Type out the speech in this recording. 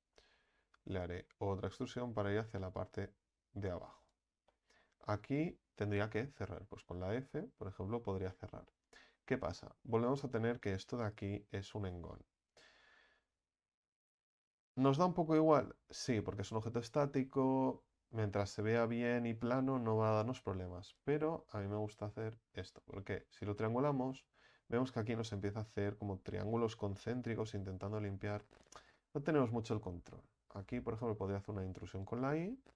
Le haré otra extrusión para ir hacia la parte de abajo. Aquí tendría que cerrar, pues con la F, por ejemplo, podría cerrar. ¿Qué pasa? Volvemos a tener que esto de aquí es un engón. ¿Nos da un poco igual? Sí, porque es un objeto estático, mientras se vea bien y plano no va a darnos problemas, pero a mí me gusta hacer esto, porque si lo triangulamos, vemos que aquí nos empieza a hacer como triángulos concéntricos intentando limpiar. No tenemos mucho el control. Aquí, por ejemplo, podría hacer una intrusión con la I